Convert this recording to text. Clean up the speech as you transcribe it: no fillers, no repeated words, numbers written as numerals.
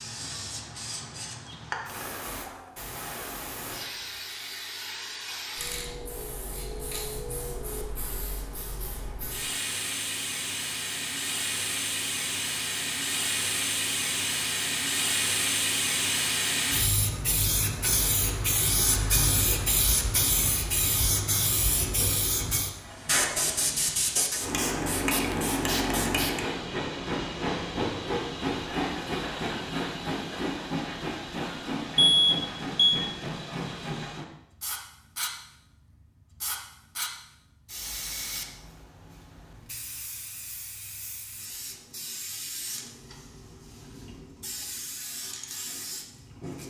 (no speech)